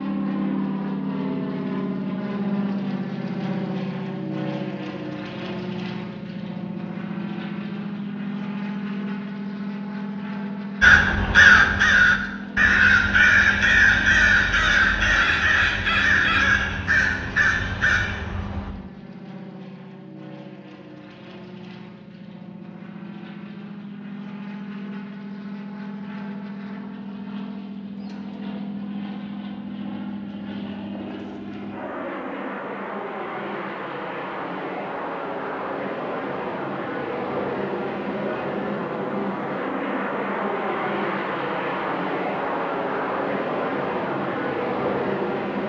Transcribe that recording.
(no speech)